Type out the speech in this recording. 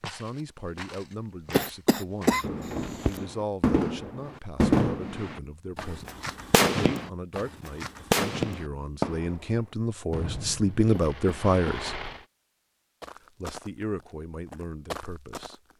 Asani's party outnumbered them 6-1. They resolved that it should not pass without a token of their presence. Late on a dark night, the French and Hurons lay encamped in the forest, sleeping about their fires, lest the Iroquois might learn their purpose.